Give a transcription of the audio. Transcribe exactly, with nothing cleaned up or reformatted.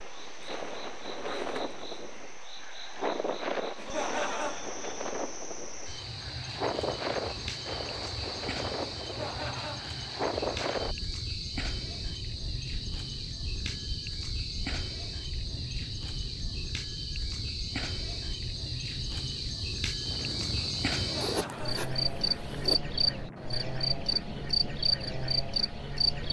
(no speech)